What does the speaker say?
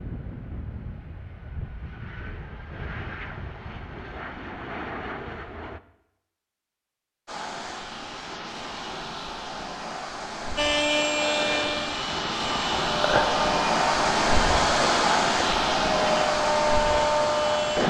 (no speech)